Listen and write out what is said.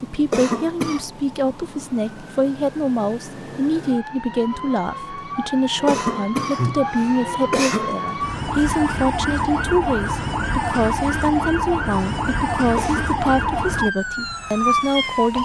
The people, hearing him speak out of his neck, for he had no mouth, immediately began to laugh, which in a short time led to their being as happy as ever. He is unfortunate in 2 ways, because he has done something wrong, and because he is deprived of his liberty. The man was now cold and